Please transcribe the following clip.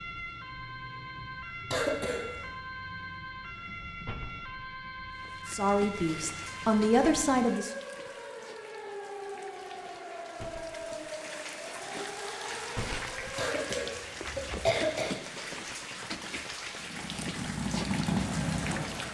Sorry, Beast. On the other side of the...